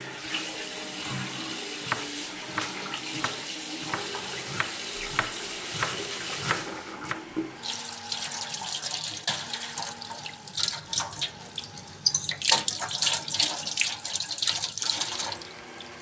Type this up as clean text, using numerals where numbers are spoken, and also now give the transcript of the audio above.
(no speech)